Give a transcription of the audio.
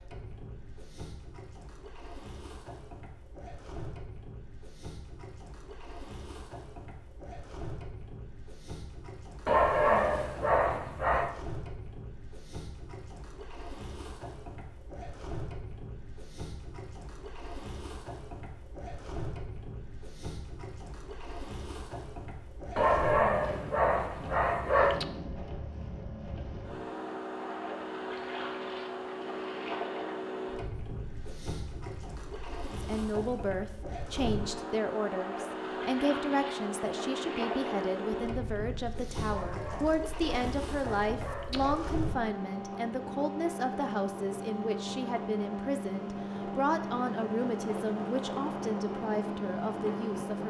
And noble birth changed their orders, and gave directions that she should be beheaded within the verge of the tower. Towards the end of her life, long confinement and the coldness of the houses in which she had been imprisoned brought on a rheumatism which often deprived her of the use of her